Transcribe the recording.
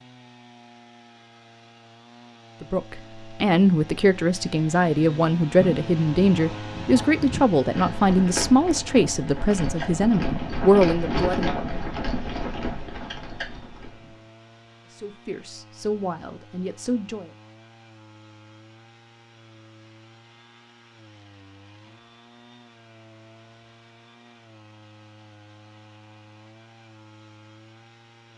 The brook, and, with the characteristic anxiety of one who dreaded a hidden danger, he was greatly troubled at not finding the smallest trace of the presence of his enemy, whirling the bloody... so fierce, so wild, and yet so joyous.